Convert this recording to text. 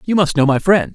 You must know my friend.